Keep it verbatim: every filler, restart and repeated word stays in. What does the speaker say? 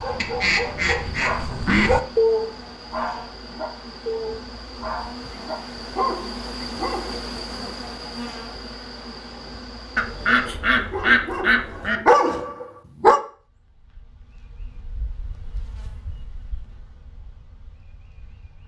(no speech)